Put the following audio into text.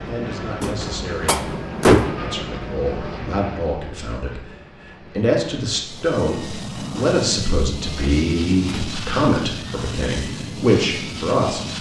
That is not necessary. Answered Paul, not at all confounded. And as to the stone, let us suppose it to be a comet orbiting, which, for us,